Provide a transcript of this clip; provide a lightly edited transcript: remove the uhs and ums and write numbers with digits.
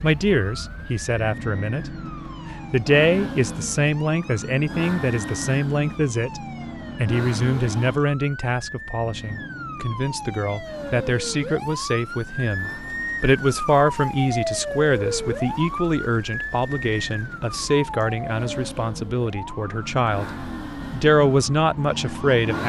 "My dears," he said after a minute, "the day is the same length as anything that is the same length as it." And he resumed his never-ending task of polishing, convinced the girl that their secret was safe with him. But it was far from easy to square this with the equally urgent obligation of safeguarding Anna's responsibility toward her child. Darrow was not much afraid of